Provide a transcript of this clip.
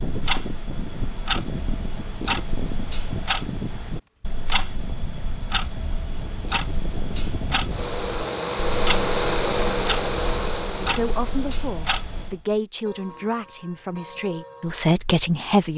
So often before, the gay children dragged him from his tree, said, getting heavier